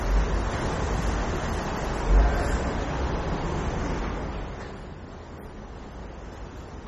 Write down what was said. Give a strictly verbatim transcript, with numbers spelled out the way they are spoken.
(no speech)